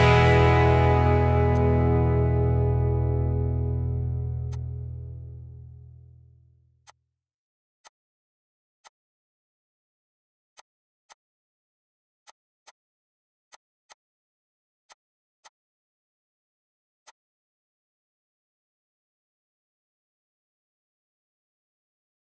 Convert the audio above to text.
(no speech)